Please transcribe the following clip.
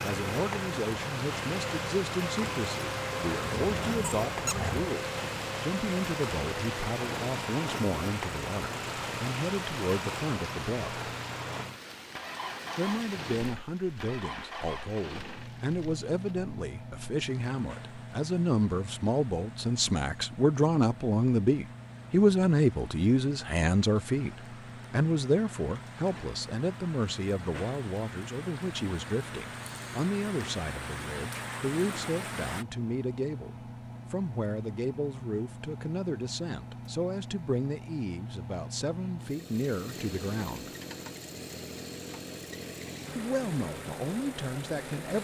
As an organization which must exist in secrecy, we are forced to adopt rules. Jumping into the boat, he paddled off once more into the water and headed toward the front of the bluff. There might have been 100 buildings, all told, and it was evidently a fishing hamlet, as a number of small boats and smacks were drawn up along the beach. He was unable to use his hands or feet, and was therefore helpless and at the mercy of the wild waters over which he was drifting. On the other side of the ridge, the roof sloped down to meet a gable, from where the gable's roof took another descent, so as to bring the eaves about 7 feet nearer to the ground. Well, no, the only terms that can ever